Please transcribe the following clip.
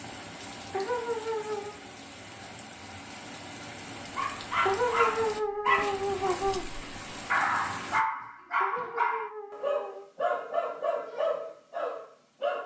(no speech)